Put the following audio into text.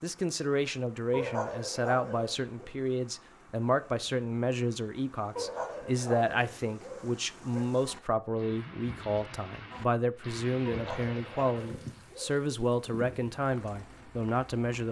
This consideration of duration, as set out by certain periods and marked by certain measures or epochs, is that, I think, which most properly we call time, by their presumed and apparent equality, serve as well to reckon time by, though not to measure the